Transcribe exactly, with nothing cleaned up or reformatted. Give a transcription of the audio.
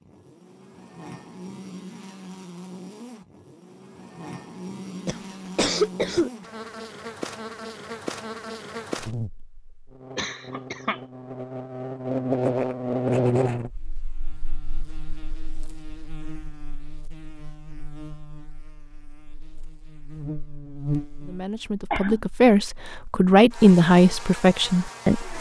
Management of public affairs could write in the highest perfection.